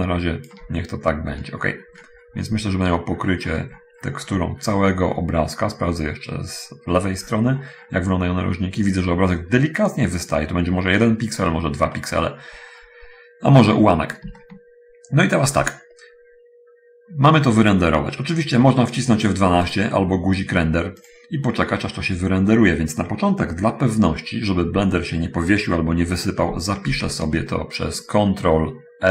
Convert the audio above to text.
Na razie niech to tak będzie, ok. Więc myślę, że będę miał pokrycie teksturą całego obrazka. Sprawdzę jeszcze z lewej strony, jak wyglądają narożniki. Widzę, że obrazek delikatnie wystaje. To będzie może 1 piksel, może 2 piksele, a może ułamek. No i teraz tak. Mamy to wyrenderować. Oczywiście można wcisnąć F12 albo guzik render i poczekać, aż to się wyrenderuje. Więc na początek, dla pewności, żeby Blender się nie powiesił albo nie wysypał, zapiszę sobie to przez Ctrl